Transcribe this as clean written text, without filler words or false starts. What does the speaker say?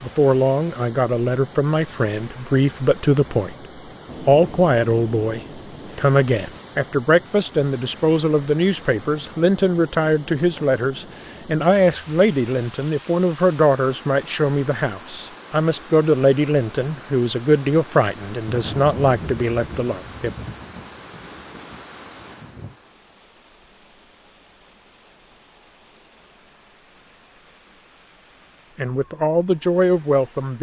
Before long I got a letter from my friend, brief but to the point. "All quiet, old boy. Come again." After breakfast and the disposal of the newspapers, Linton retired to his letters, and I asked Lady Linton if one of her daughters might show me the house. I must go to Lady Linton, who is a good deal frightened and does not like to be left alone. And with all the joy of welcome